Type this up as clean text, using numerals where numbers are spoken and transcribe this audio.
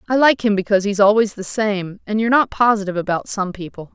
I like him because he's always the same, and you're not positive about some people.